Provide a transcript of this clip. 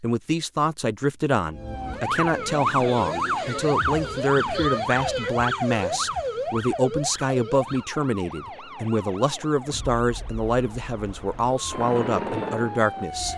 and with these thoughts I drifted on, I cannot tell how long, until at length there appeared a vast black mass, where the open sky above me terminated, and where the luster of the stars and the light of the heavens were all swallowed up in utter darkness.